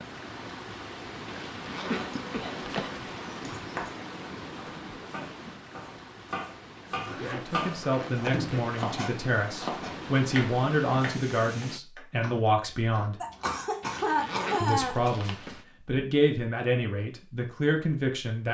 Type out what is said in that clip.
He took himself the next morning to the terrace, whence he wandered on to the gardens and the walks beyond. This problem, but it gave him, at any rate, the clear conviction that